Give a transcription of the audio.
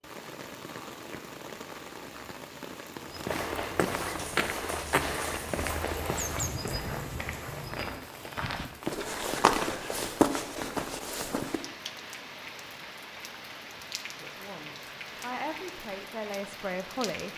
I every plate, I lay a spray of holly,